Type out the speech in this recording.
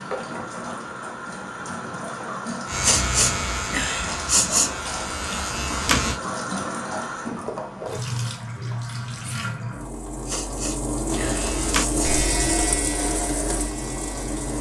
(no speech)